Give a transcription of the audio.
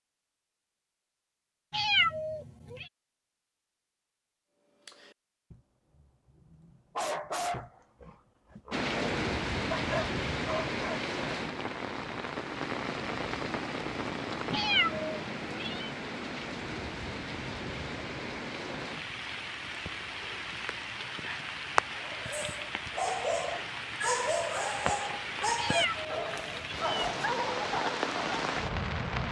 (no speech)